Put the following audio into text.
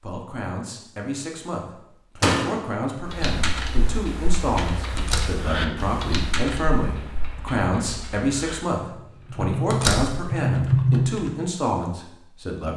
12 crowns every 6 months, 24 crowns per annum in 2 installments that love you promptly and firmly. Crowns every 6 months, 24 crowns per annum in 2 installments said love